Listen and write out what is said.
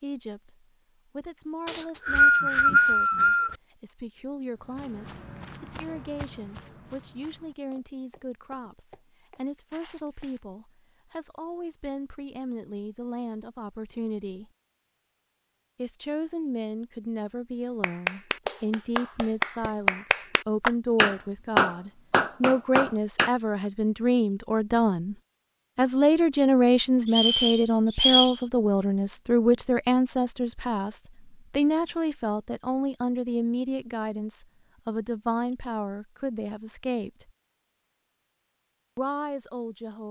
Egypt, with its marvelous natural resources, its peculiar climate, its irrigation, which usually guarantees good crops, and its versatile people, has always been preeminently the land of opportunity. If chosen men could never be alone, in deep mid-silence, open-doored with God, no greatness ever had been dreamed or done. As later generations meditated on the perils of the wilderness through which their ancestors passed, they naturally felt that only under the immediate guidance of a divine power could they have escaped. Rise, O Jehovah!